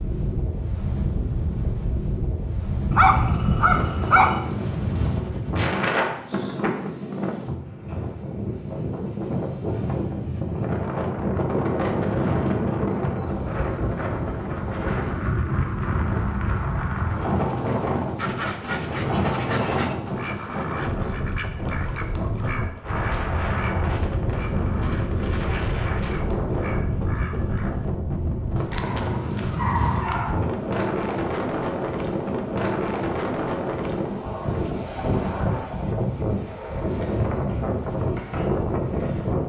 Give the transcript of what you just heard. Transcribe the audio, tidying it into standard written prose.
(no speech)